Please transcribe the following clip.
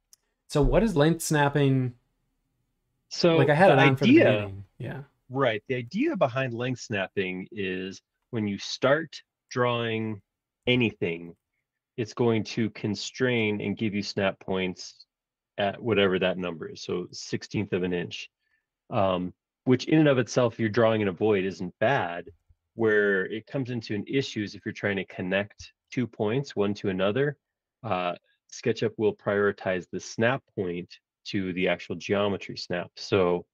So what is length snapping? So like I had it on for the beginning. Yeah. Right. The idea behind length snapping is when you start drawing anything, it's going to constrain and give you snap points at whatever that number is. So 1/16 of an inch, which in and of itself, if you're drawing in a void, isn't bad. Where it comes into an issue is if you're trying to connect 2 points, one to another, SketchUp will prioritize the snap point to the actual geometry snap. So